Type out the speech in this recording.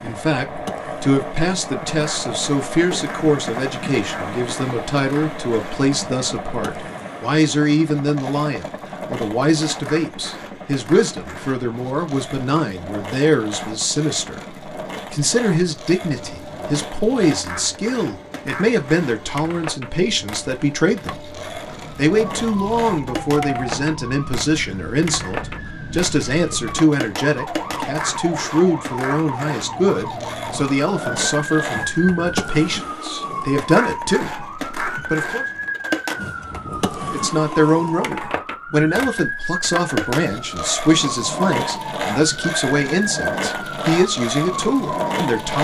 In fact, to have passed the tests of so fierce a course of education gives them a title to a place thus apart, wiser even than the lion, or the wisest of apes. His wisdom, furthermore, was benign where theirs was sinister. Consider his dignity, his poise and skill. It may have been their tolerance and patience that betrayed them. They wait too long before they resent an imposition or insult. Just as ants are too energetic, cats too shrewd for their own highest good, so the elephants suffer from too much patience. They have done it, too. But of course, it's not their own road. When an elephant plucks off a branch and swishes his flanks, and thus keeps away insects, he is using a tool, and their